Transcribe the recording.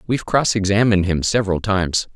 We've cross-examined him several times.